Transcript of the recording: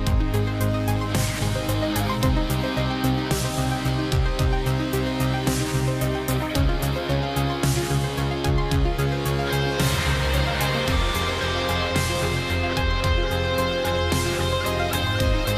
(no speech)